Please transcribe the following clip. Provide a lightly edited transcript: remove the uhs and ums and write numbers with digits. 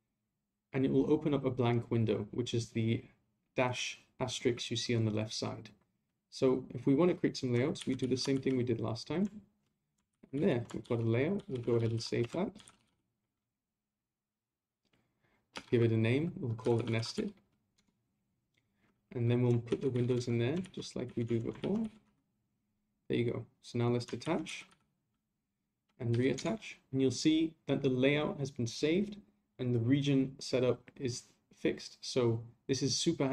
and it will open up a blank window, which is the dash asterisk you see on the left side. So if we want to create some layouts, we do the same thing we did last time. And there, we've got a layout. We'll go ahead and save that. Give it a name. We'll call it nested. And then we'll put the windows in there, just like we do before. There you go. So now let's detach and reattach. And you'll see that the layout has been saved and the region setup is fixed. So this is super